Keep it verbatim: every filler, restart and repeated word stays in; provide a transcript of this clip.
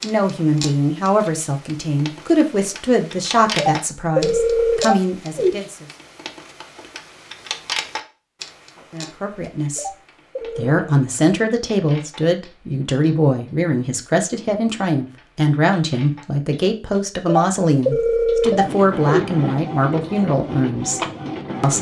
No human being, however self-contained, could have withstood the shock of that surprise, coming as it did so. Inappropriateness. There, on the center of the table, stood You Dirty Boy, rearing his crested head in triumph, and round him, like the gatepost of a mausoleum, stood the four black and white marble funeral urns.